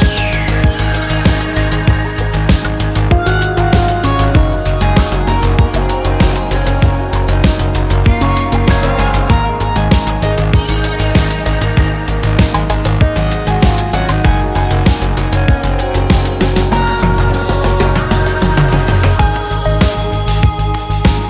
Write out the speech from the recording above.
(no speech)